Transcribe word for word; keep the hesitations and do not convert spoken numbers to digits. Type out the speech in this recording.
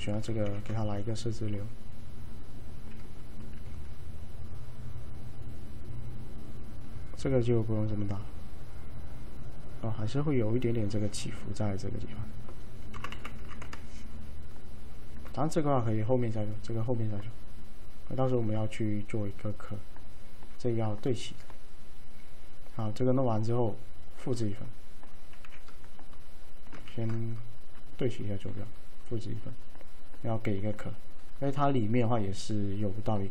选这个，给它来一个设置流。这个就不用这么大。哦，还是会有一点点这个起伏在这个地方。当然这个话可以后面再做，这个后面再做。到时候我们要去做一个壳，这个要对齐的。好，这个弄完之后，复制一份，先对齐一下坐标，复制一份，然后给一个壳，因为它里面的话也是有不到一个。